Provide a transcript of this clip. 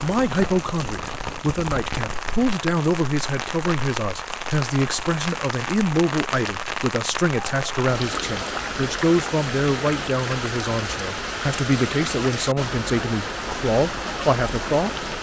My hypochondriac, with a nightcap pulled down over his head covering his eyes, has the expression of an immobile idol with a string attached around his chin, which goes from there right down under his armchair. Has to be the case that when someone can say to me, crawl, I have to crawl?